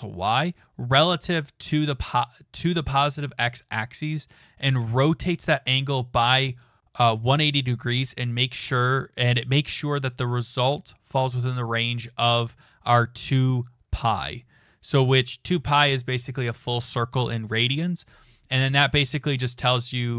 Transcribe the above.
y relative to the positive x axis and rotates that angle by 180 degrees and it makes sure that the result falls within the range of our 2 pi. So which 2 pi is basically a full circle in radians. And then that basically just tells you